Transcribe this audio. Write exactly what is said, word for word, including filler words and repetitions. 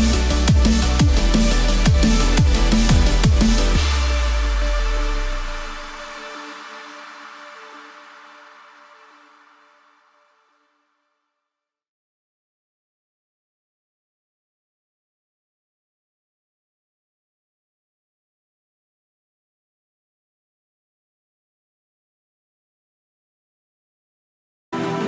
(no speech)